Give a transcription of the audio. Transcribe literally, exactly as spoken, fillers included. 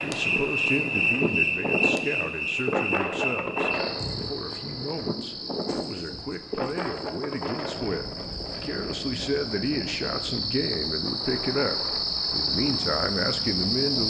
supposed him to be an advanced scout in search of themselves. For a few moments, it was a quick play of the wit against wit. Carelessly said that he had shot some game and would pick it up. In the meantime, asking the men to